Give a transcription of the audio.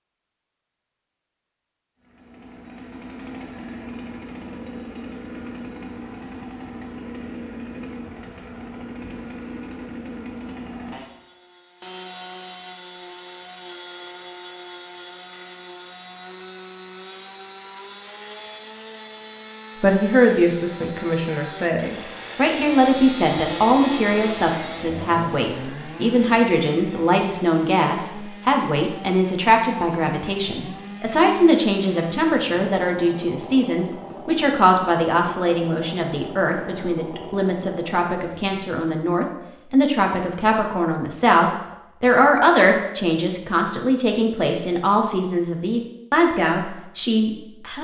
But he heard the assistant commissioner say, "Right here let it be said that all material substances have weight. Even hydrogen, the lightest known gas, has weight and is attracted by gravitation. Aside from the changes of temperature that are due to the seasons, which are caused by the oscillating motion of the Earth between the limits of the Tropic of Cancer on the north and the Tropic of Capricorn on the south, there are other changes constantly taking place in all seasons of the year." Glasgow,